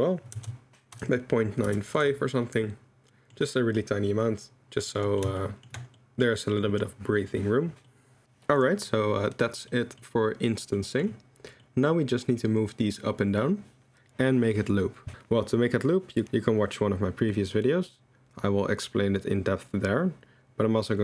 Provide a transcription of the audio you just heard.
well, about 0.95 or something, just a really tiny amount, just so there's a little bit of breathing room. Alright, so that's it for instancing. Now we just need to move these up and down and make it loop. Well, to make it loop, you can watch one of my previous videos. I will explain it in depth there, but I'm also going